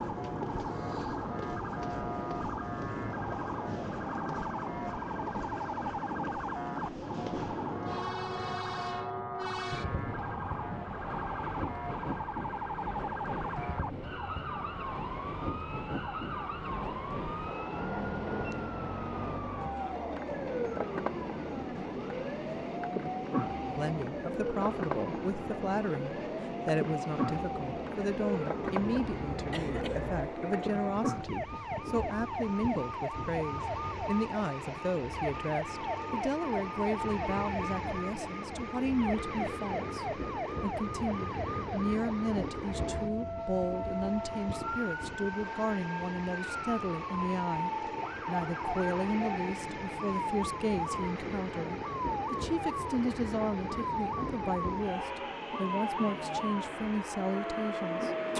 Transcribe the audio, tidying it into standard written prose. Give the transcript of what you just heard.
Blending of the profitable with the flattering, that it was not difficult for the donor immediately to read the effect of a generosity so aptly mingled with praise in the eyes of those he addressed. The Delaware gravely bowed his acquiescence to what he knew to be false, and continued. Near a minute these two bold and untamed spirits stood regarding one another steadily in the eye, neither quailing in the least before the fierce gaze he encountered. The chief extended his arm and taking the other by the wrist, they once more exchanged friendly salutations.